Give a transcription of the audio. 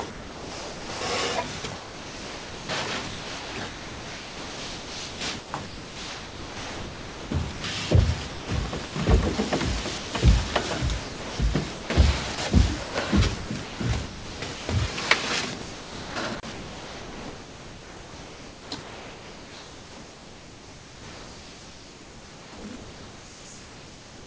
(no speech)